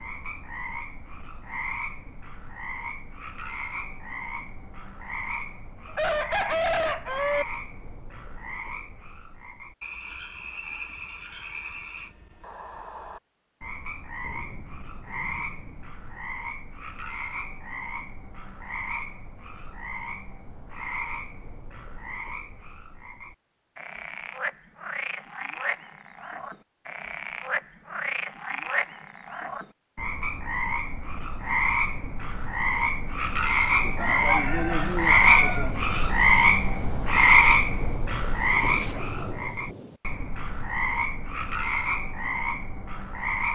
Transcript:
(no speech)